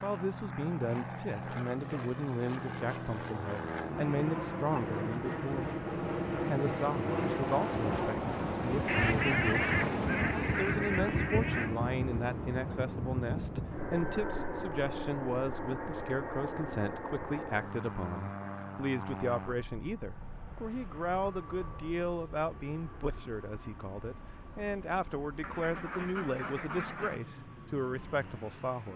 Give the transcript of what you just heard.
While this was being done, Tip mended the wooden limbs of Jack Pumpkinhead and made them stronger than before. And the Sawhorse was also inspecting to see if things were good. There was an immense fortune lying in that inaccessible nest, and Tip's suggestion was, with the Scarecrow's consent, quickly acted upon. Pleased with the operation either, for he growled a good deal about being butchered, as he called it, and afterward declared that the new leg was a disgrace to a respectable Sawhorse.